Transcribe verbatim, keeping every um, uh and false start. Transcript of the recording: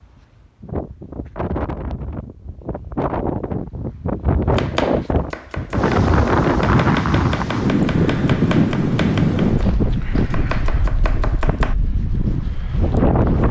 (no speech)